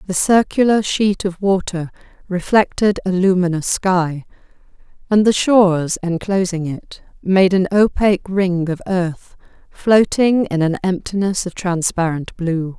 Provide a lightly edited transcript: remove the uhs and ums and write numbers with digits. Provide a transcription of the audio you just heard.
The circular sheet of water reflected a luminous sky, and the shores enclosing it made an opaque ring of earth, floating in an emptiness of transparent blue.